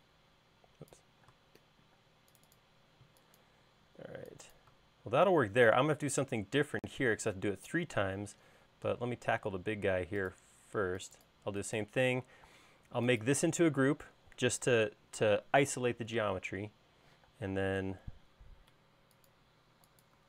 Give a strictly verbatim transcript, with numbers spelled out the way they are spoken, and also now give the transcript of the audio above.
Oops. All right. Well, that'll work there. I'm going to do something different here because I have to do it three times. But let me tackle the big guy here first. I'll do the same thing. I'll make this into a group just to, to isolate the geometry. And then